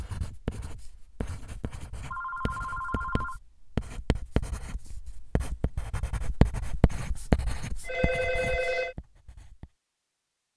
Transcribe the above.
(no speech)